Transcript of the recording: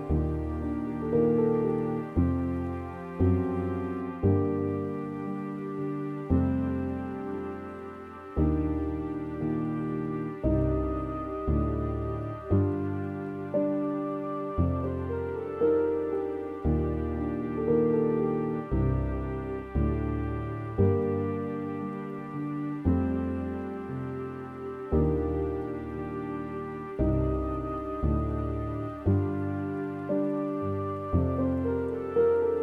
(no speech)